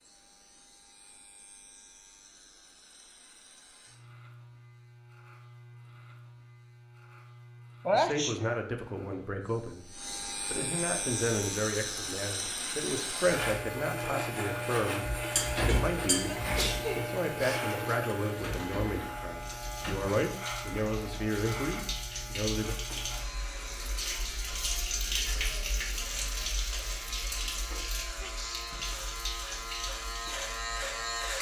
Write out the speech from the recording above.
The safe was not a difficult one to break open, but it had not been done in a very expert manner. That it was fresh, I could not possibly affirm. It might be, until I fashioned a fragile link with the Normandy prize. You are right, it narrows the sphere of inquiry.